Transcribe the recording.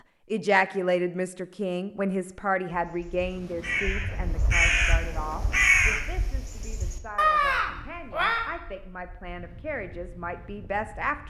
ejaculated Mr. King when his party had regained their seats and the car started off. If this is to be the style of our companion, I think my plan of carriages might be best after